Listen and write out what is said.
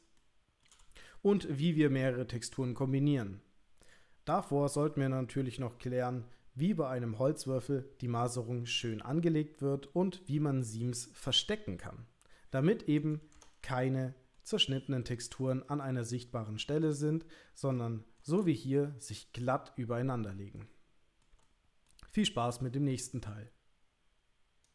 und wie wir mehrere Texturen kombinieren. Davor sollten wir natürlich noch klären, wie bei einem Holzwürfel die Maserung schön angelegt wird und wie man Seams verstecken kann, damit eben keine zerschnittenen Texturen an einer sichtbaren Stelle sind, sondern so wie hier sich glatt übereinander legen. Viel Spaß mit dem nächsten Teil.